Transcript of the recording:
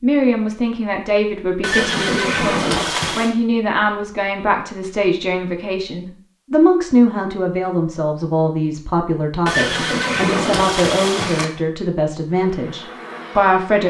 Miriam was thinking that David would be bitterly disappointed when he knew that Anne was going back to the States during vacation. The monks knew how to avail themselves of all these popular topics and to set off their own character to the best advantage. By Alfredo